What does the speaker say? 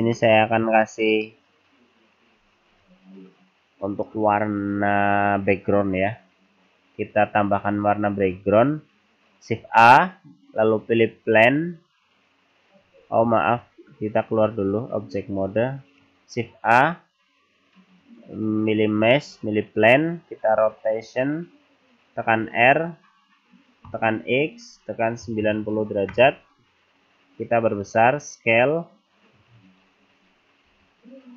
Ini saya akan kasih untuk warna background ya. Kita tambahkan warna background, Shift A, lalu pilih plan. Oh maaf, kita keluar dulu object mode, Shift A, milih mesh, milih plan, kita rotation, tekan R, tekan X, tekan 90 derajat, kita berbesar, scale.